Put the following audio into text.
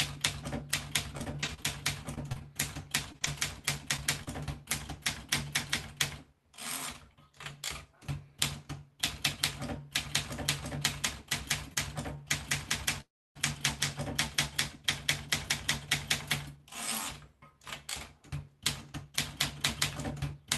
(no speech)